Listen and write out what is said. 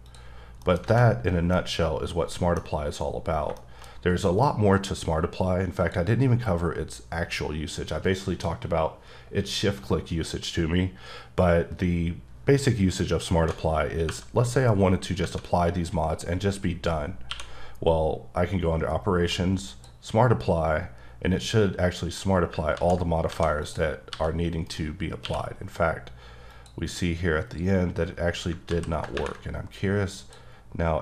But that, in a nutshell, is what SmartApply is all about. There's a lot more to SmartApply. In fact, I didn't even cover its actual usage. I basically talked about its shift-click usage to me, but the basic usage of SmartApply is, let's say I wanted to just apply these mods and just be done. Well, I can go under Operations, SmartApply, and it should actually SmartApply all the modifiers that are needing to be applied. In fact, we see here at the end that it actually did not work, and I'm curious now